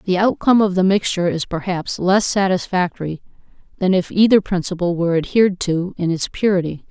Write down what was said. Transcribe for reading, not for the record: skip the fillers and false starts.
the outcome of the mixture is perhaps less satisfactory than if either principle were adhered to in its purity.